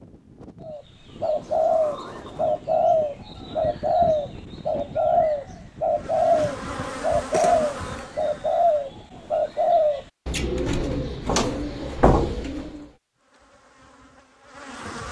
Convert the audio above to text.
(no speech)